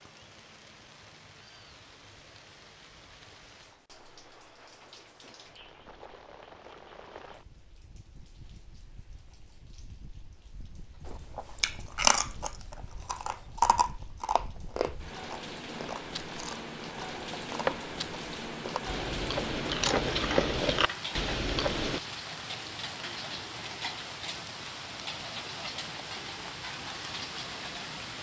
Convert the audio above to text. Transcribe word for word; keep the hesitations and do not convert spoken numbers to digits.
(no speech)